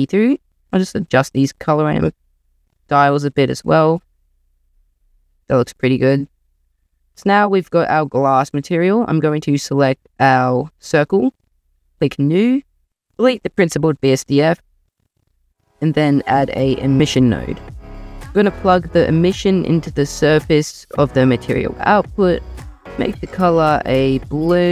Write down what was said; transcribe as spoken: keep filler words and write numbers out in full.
see-through. I'll just adjust these color dials a bit as well. That looks pretty good. So now we've got our glass material. I'm going to select our circle, click New, delete the principled B S D F, and then add a emission node. I'm going to plug the emission into the surface of the material output, make the color a blue.